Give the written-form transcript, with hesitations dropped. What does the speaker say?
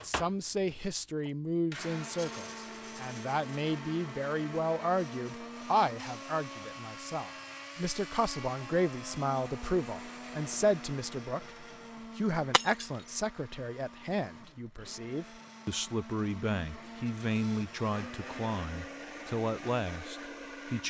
Some say history moves in circles, and that may be very well argued. I have argued it myself." Mr. Casaubon gravely smiled approval, and said to Mr. Brooke, "You have an excellent secretary at hand, you perceive." The slippery bank he vainly tried to climb, till at last he